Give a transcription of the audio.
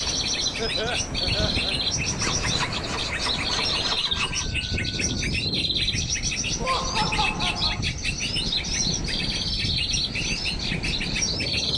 (no speech)